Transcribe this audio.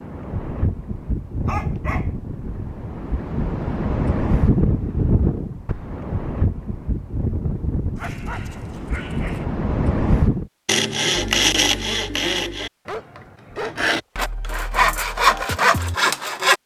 (no speech)